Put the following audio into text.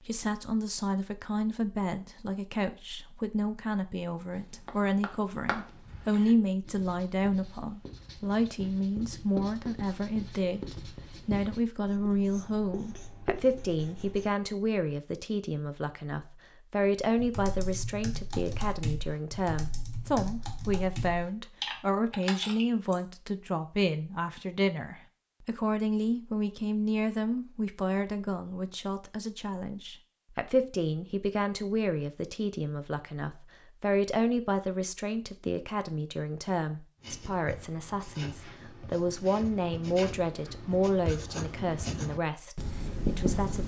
He sat on the side of a kind of a bed like a couch, with no canopy over it, or any covering, only made to lie down upon. Blighty means more than ever it did, now that we've got a real home. At 15 he began to weary of the tedium of Luckenough, varied only by the restraint of the academy during term. Tom, we have found, are occasionally invited to drop in after dinner. Accordingly, when we came near them, we fired a gun with shot as a challenge. At 15 he began to weary of the tedium of Luckenough, varied only by the restraint of the academy during term. As pirates and assassins, there was one name more dreaded, more loathed and accursed than the rest. It was that of